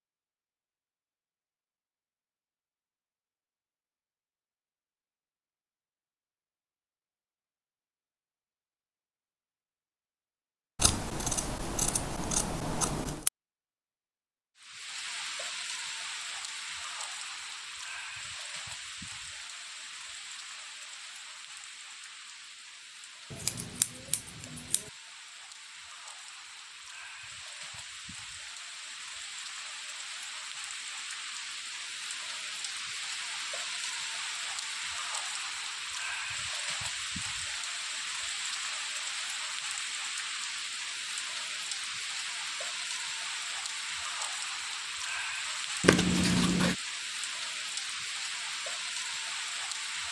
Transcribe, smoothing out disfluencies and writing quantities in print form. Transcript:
(no speech)